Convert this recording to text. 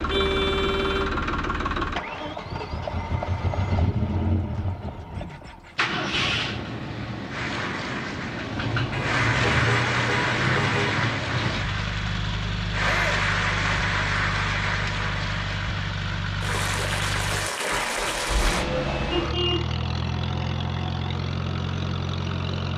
(no speech)